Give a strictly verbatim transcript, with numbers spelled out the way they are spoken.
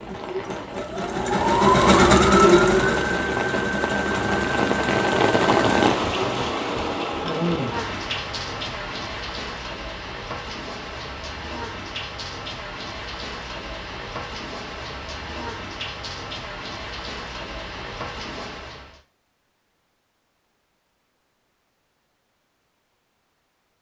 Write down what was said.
Mm.